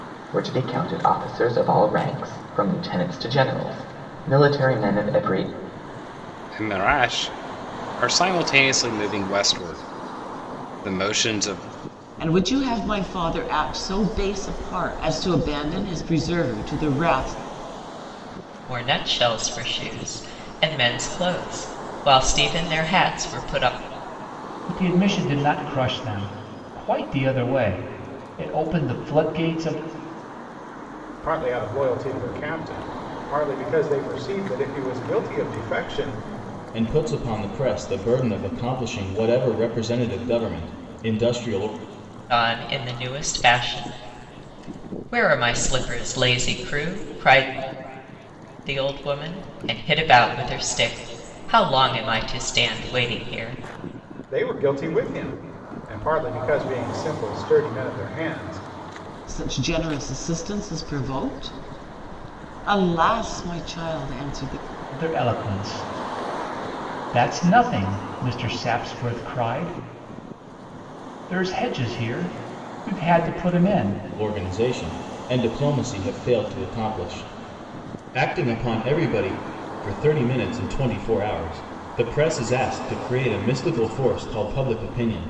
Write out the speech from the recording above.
were to be counted officers of all ranks, from lieutenants to generals, military men of every... and Marash are simultaneously moving westward. The motions of... And would you have my father act so base of heart as to abandon his preserver to the wrath? Wore nutshells for shoes, and men's clothes, whilst even their hats were put up. But the admission did not crush them. Quite the other way. It opened the floodgates of... partly out of loyalty to their captain, partly because they perceived that if he was guilty of defection... and puts upon the press the burden of accomplishing whatever representative government, industrial... on in the newest fashion. Where are my slippers, lazy crew? Cried the old woman, and hit about with her stick. How long am I to stand waiting here? They were guilty with him, and partly because being simple, sturdy men of their hands. Such generous assistance is provoked? Alas, my child, answered their eloquence. That's nothing, Mr. Sapsworth cried. There's hedges here. We've had to put them in. Organization and diplomacy have failed to accomplish. Acting upon everybody for 30 minutes and 24 hours, the press is asked to create a mystical force called public opinion,